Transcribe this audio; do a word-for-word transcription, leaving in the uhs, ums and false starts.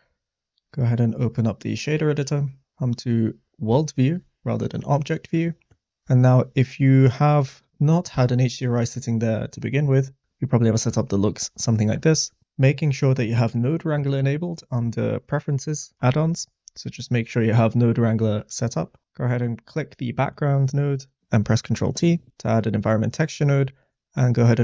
Go ahead and open up the shader editor, come to world view rather than object view. And now if you have not had an H D R I sitting there to begin with, you probably have a setup that looks something like this, making sure that you have Node Wrangler enabled under Preferences, Add-ons. So just make sure you have Node Wrangler set up. Go ahead and click the background node and press control T to add an environment texture node, and go ahead and